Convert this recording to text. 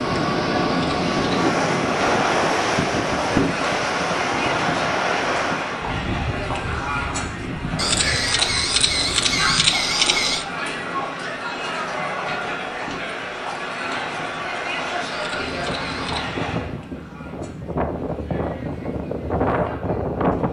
(no speech)